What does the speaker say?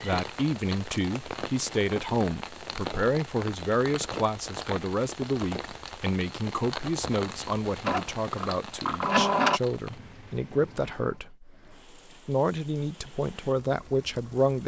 That evening, too, he stayed at home, preparing for his various classes for the rest of the week and making copious notes on what he would talk about to each shoulder in a grip that hurt. Nor did he need to point toward that which had wrung